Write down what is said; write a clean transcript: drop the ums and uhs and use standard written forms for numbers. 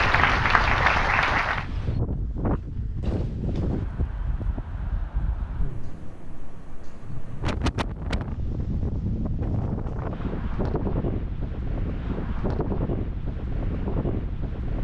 (no speech)